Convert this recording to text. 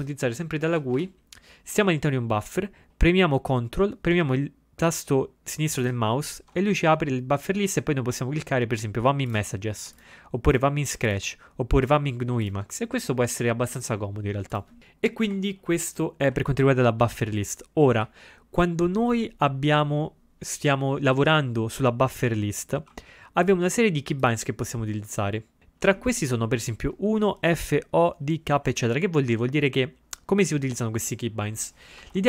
utilizzare sempre dalla GUI, stiamo all'interno di un buffer, premiamo CTRL, premiamo il tasto sinistro del mouse e lui ci apre il buffer list e poi noi possiamo cliccare per esempio VAM in Messages, oppure VAM in Scratch, oppure VAM in GNU Emacs, e questo può essere abbastanza comodo in realtà. E quindi questo è per quanto riguarda la buffer list. Ora, quando noi stiamo lavorando sulla buffer list, abbiamo una serie di keybinds che possiamo utilizzare. Tra questi sono per esempio 1, F, O, D, K, eccetera. Che vuol dire? Vuol dire che come si utilizzano questi keybinds? L'idea